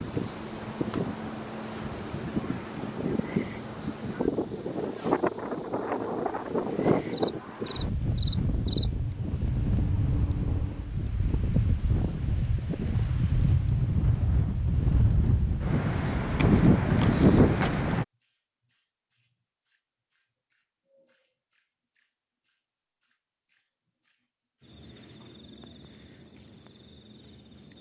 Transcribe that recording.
(no speech)